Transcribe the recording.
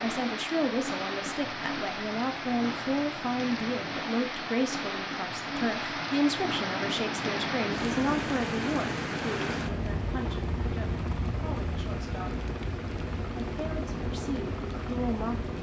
I said, "Sure whistle on the stick that way," and out ran four fine deer that loped gracefully across the turf. The inscription over Shakespeare's grave was not for a reward, he, with a pungent joke, calling the short stock. I failed to perceive the cruel mockery